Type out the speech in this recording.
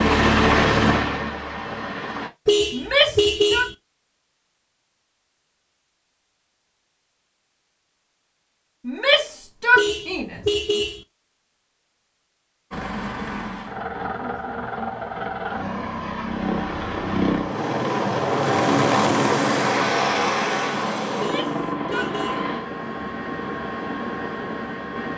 Miss Mr. Penis.